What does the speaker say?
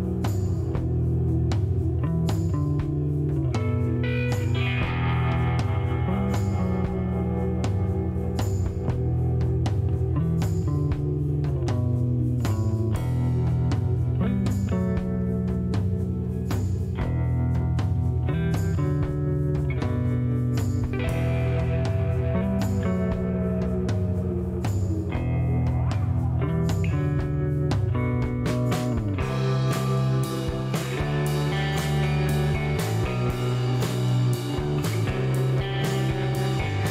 (no speech)